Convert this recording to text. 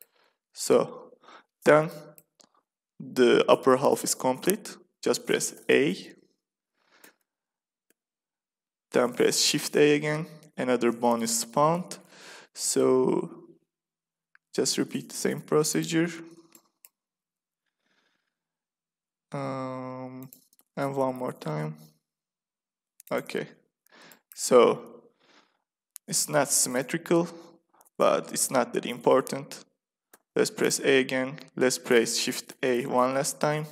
So then the upper half is complete. Just press A, then press Shift A again, another bone is spawned. So just repeat the same procedure. And one more time. Okay, so it's not symmetrical, but it's not that important. Let's press A again. Let's press Shift A one last time.